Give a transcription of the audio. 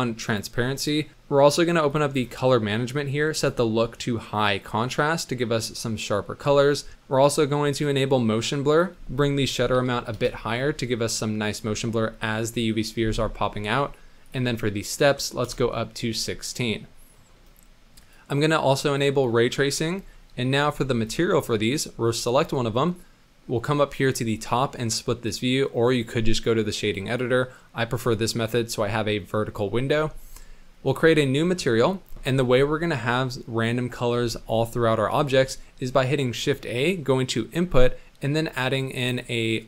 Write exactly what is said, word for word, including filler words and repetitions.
On transparency, we're also going to open up the color management here, set the look to high contrast to give us some sharper colors. We're also going to enable motion blur, bring the shutter amount a bit higher to give us some nice motion blur as the U V spheres are popping out. And then for the steps, let's go up to sixteen. I'm going to also enable ray tracing. And now for the material for these, we'll select one of them. We'll come up here to the top and split this view, or you could just go to the shading editor. I prefer this method, so I have a vertical window. We'll create a new material, and the way we're going to have random colors all throughout our objects is by hitting Shift A, going to Input, and then adding in a